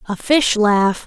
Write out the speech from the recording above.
A fish laugh.